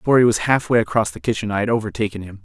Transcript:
Before he was halfway across the kitchen, I had overtaken him.